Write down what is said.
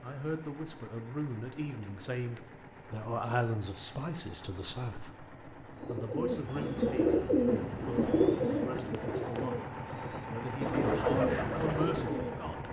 I heard the whisper of Rune at evening, saying, "There are islands of spices to the south." And the voice of Rune's aide, Gold, thrust the fist along, whether he be a harsh or a merciful god.